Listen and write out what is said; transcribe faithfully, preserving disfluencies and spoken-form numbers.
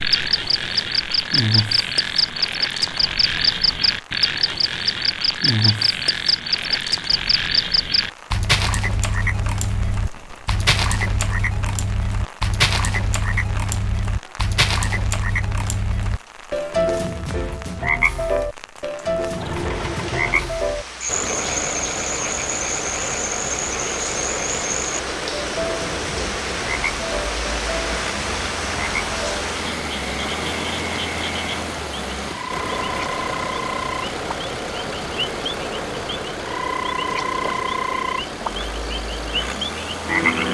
Mm-hmm. Mm-hmm.